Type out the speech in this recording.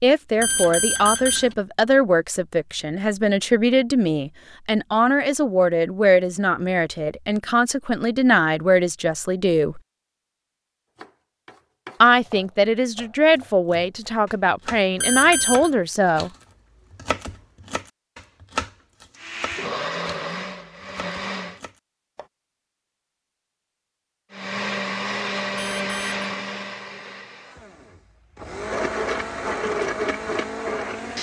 If, therefore, the authorship of other works of fiction has been attributed to me, an honor is awarded where it is not merited, and consequently denied where it is justly due. I think that it is a dreadful way to talk about praying, and I told her so.